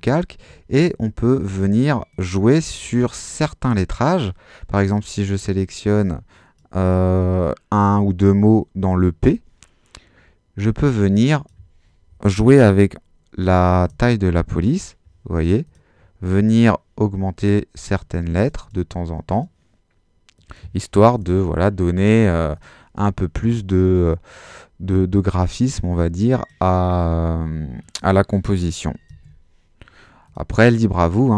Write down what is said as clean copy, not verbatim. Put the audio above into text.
calque et on peut venir jouer sur certains lettrages. Par exemple, si je sélectionne un ou deux mots dans le P, je peux venir jouer avec la taille de la police, vous voyez, venir augmenter certaines lettres de temps en temps, histoire de voilà, donner un peu plus de graphisme, on va dire, à la composition. Après, libre à vous, hein.